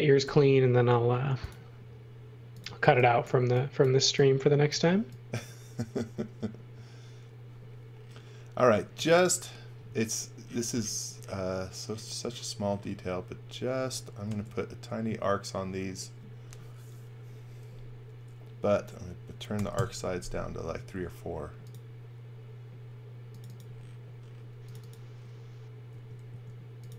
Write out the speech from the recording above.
ears clean, and then I'll cut it out from the stream for the next time. All right, this is such a small detail, but I'm going to put a tiny arcs on these. But I'm going to turn the arc sides down to like 3 or 4.